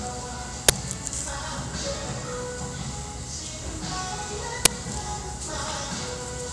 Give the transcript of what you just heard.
(no speech)